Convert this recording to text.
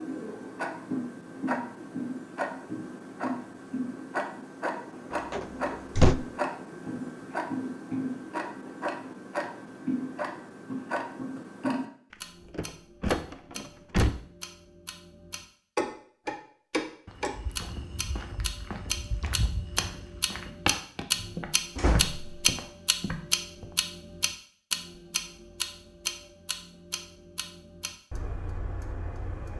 (no speech)